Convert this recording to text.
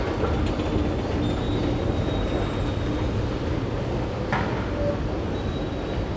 (no speech)